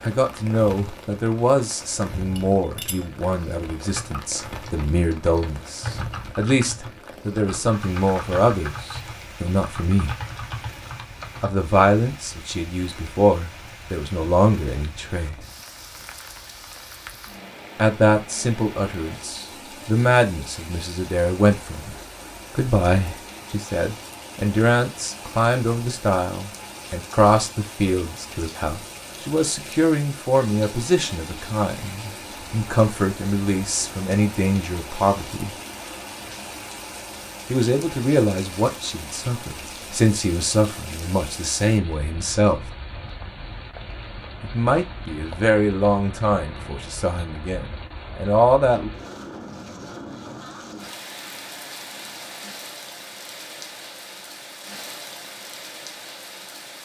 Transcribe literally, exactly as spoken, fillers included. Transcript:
I got to know that there was something more to be won out of existence than mere dullness. At least, that there was something more for others, though not for me. Of the violence which she had used before, there was no longer any trace. At that simple utterance, the madness of Missus Adair went from her. "Goodbye," she said, and Durrance climbed over the stile and crossed the fields to his house. She was securing for me a position of a kind, and comfort and release from any danger of poverty. He was able to realize what she had suffered, since he was suffering in much the same way himself. It might be a very long time before she saw him again, and all that